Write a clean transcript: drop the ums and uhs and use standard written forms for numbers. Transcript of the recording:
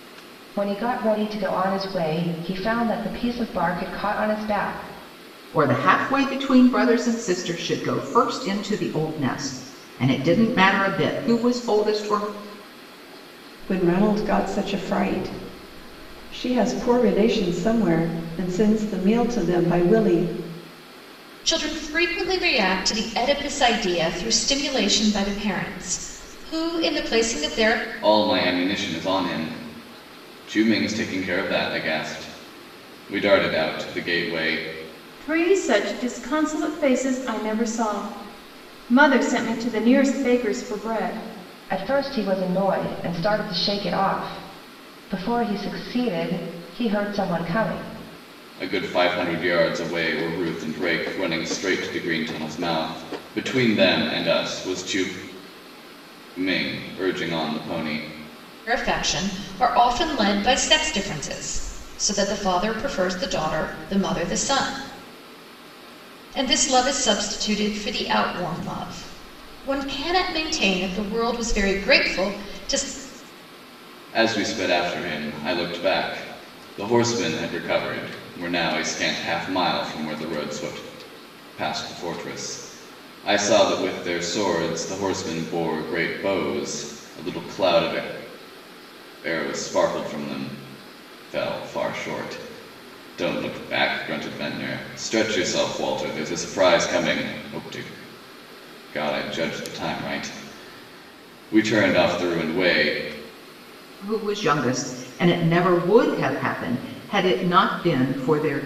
When he got ready to go on his way, he found that the piece of bark had caught on his back. For the halfway between brothers and sisters should go first into the old nest, and it didn't matter a bit who was oldest or... When Ranald got such a fright, she has poor relations somewhere and sends the meal to them by Willie. Children frequently react to the Oedipus idea through stimulation by the parents, who, in the placing of their... All my ammunition is on him. Chu Ming's taking care of that, I gasped. We darted out to the gateway. 3 such disconsolate faces I never saw. Mother sent me to the nearest baker's for bread. At first he was annoyed and started to shake it off. Before he succeeded, he heard someone coming. A good 500 yards away were Ruth and Drake running straight to the green tunnel's mouth. Between them and us was Chu Ming urging on the pony. Their affection are often led by sex differences, so that the father prefers the daughter, the mother the son. And this love is substituted for the outworn love. One cannot maintain that the world was very grateful to... As we sped after him, I looked back. The horsemen had recovered, were now a scant half-mile from where the road swept past the fortress. I saw that with their swords, the horsemen bore great bows. A little cloud of arrows sparkled from them, fell far short. Don't look back, grunted Ventnor. Stretch yourself, Walter. There's a surprise coming. Hope to God I judged the time right. We turned off the ruined way. Who was youngest, and it never would have happened had it not been for their